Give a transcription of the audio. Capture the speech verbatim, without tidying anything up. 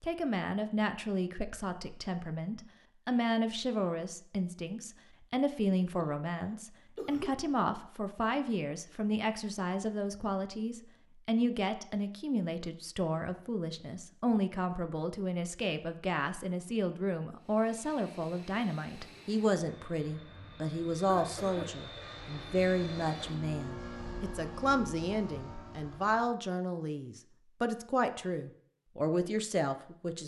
Take a man of naturally quixotic temperament, a man of chivalrous instincts, and a feeling for romance, and cut him off for five years from the exercise of those qualities, and you get an accumulated store of foolishness, only comparable to an escape of gas in a sealed room or a cellar full of dynamite. He wasn't pretty, but he was all soldier and very much man. It's a clumsy ending and vile journalese, but it's quite true. Or with yourself, which is